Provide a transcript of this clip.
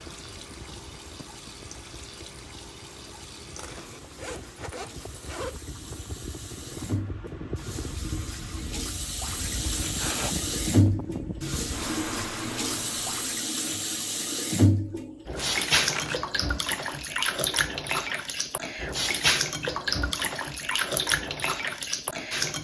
(no speech)